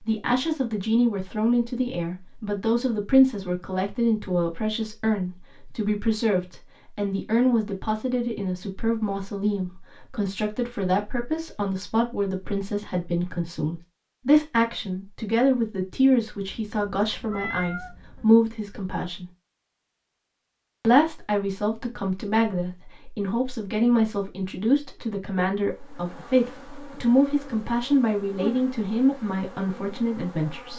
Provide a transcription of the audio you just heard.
The ashes of the genie were thrown into the air, but those of the princess were collected into a precious urn, to be preserved, and the urn was deposited in a superb mausoleum, constructed for that purpose on the spot where the princess had been consumed. This action, together with the tears which he saw gush from my eyes, moved his compassion. At last I resolved to come to Bagdad, in hopes of getting myself introduced to the commander of the faithful, to move his compassion by relating to him my unfortunate adventures.